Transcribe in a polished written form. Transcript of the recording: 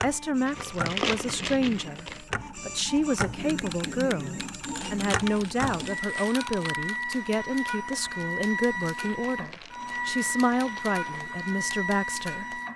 Esther Maxwell was a stranger, but she was a capable girl and had no doubt of her own ability to get and keep the school in good working order. She smiled brightly at Mr. Baxter.